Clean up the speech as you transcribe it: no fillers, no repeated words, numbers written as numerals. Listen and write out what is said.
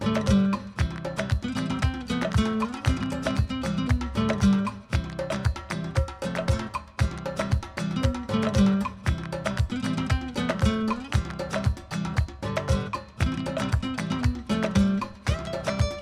(no speech)